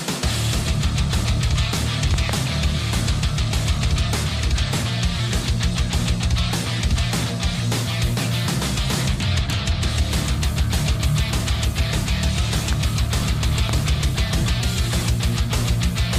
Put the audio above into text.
(no speech)